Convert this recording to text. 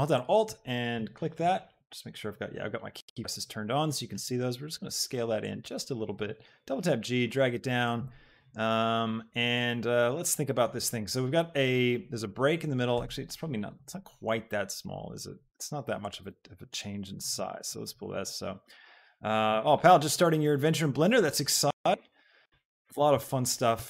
hold down Alt and click that. Just make sure I've got my key presses turned on so you can see those. We're just going to scale that in just a little bit. Double tap G, drag it down. And let's think about this thing. So we've got there's a break in the middle. Actually, it's not quite that small, is it? It's not that much of a change in size. So let's pull this. So, oh, pal, just starting your adventure in Blender. That's exciting. A lot of fun stuff